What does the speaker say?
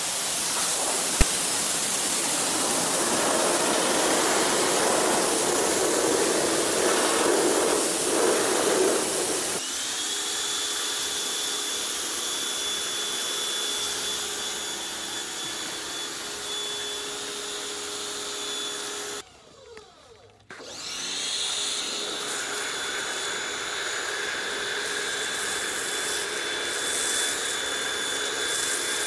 (no speech)